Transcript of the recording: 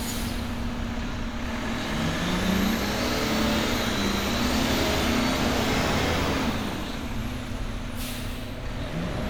(no speech)